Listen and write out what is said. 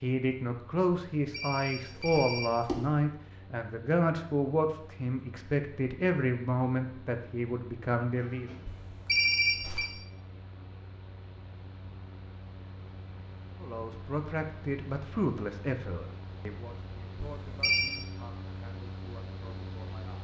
He did not close his eyes all last night, and the guards who watched him expected every moment that he would become delirious. Follows protracted but fruitless effort. I watched him talk about his heart and pull a straw before my eyes.